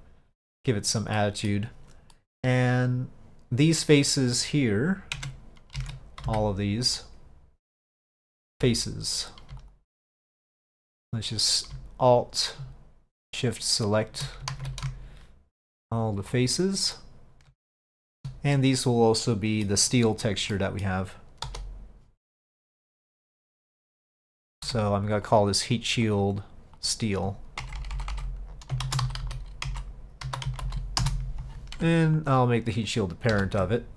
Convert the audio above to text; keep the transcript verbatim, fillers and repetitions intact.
give it some attitude. And these faces here, all of these faces, let's just Alt Shift select all the faces, and these will also be the steel texture that we have. So I'm going to call this heat shield steel. And I'll make the heat shield the parent of it.